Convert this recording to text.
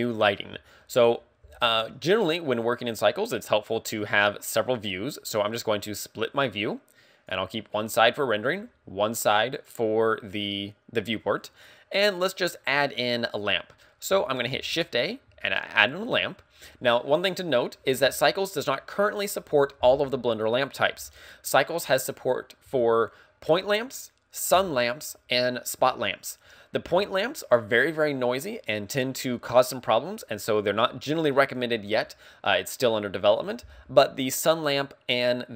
new lighting. So generally when working in cycles, it's helpful to have several views. So I'm just going to split my view, and I'll keep one side for rendering, one side for the viewport. And let's just add in a lamp. So I'm going to hit Shift A and add in a lamp. Now, one thing to note is that Cycles does not currently support all of the Blender lamp types. Cycles has support for point lamps, sun lamps, and spot lamps. The point lamps are very, very noisy and tend to cause some problems, and so they're not generally recommended yet. It's still under development, but the sun lamp and